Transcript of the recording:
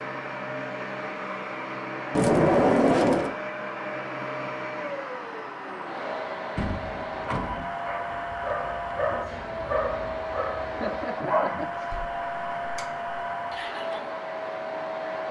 (no speech)